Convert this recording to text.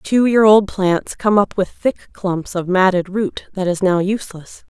2-year-old plants come up with thick clumps of matted root that is now useless.